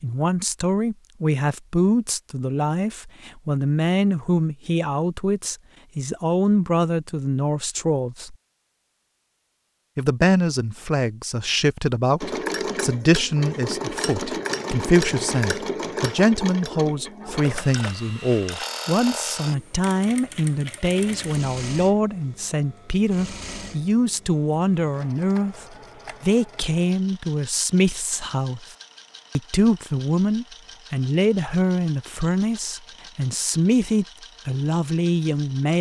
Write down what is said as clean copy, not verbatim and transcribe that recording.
In one story, we have Boots to the life, while the man whom he outwits is his own brother to the Norse trolls. If the banners and flags are shifted about, sedition is afoot. Confucius said, "A gentleman holds 3 things in awe." Once on a time, in the days when our Lord and St. Peter used to wander on earth, they came to a smith's house. He took the woman and laid her in the furnace and smithed a lovely young man.